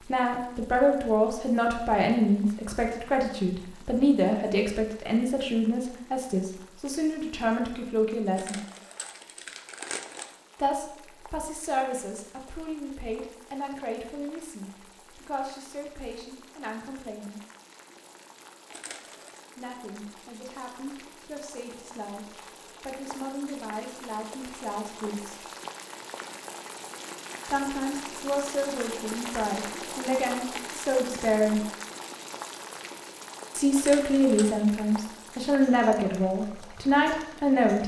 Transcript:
Now, the brother dwarfs had not by any means expected gratitude, but neither had they expected any such rudeness as this, so soon they determined to give Loki a lesson. Thus, Pussy's services are poorly repaid and ungratefully received, because she is so patient and uncomplaining. Nothing, as it happened, could have saved his life, but this modern device lightened his last weeks. Sometimes he was so hopeful and bright, and again so despairing. See so clearly sometimes, I shall never get well. Tonight I know it.